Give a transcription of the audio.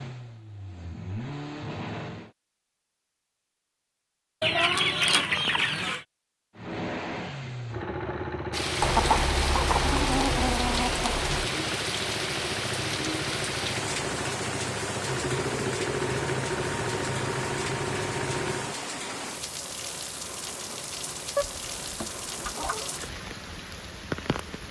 (no speech)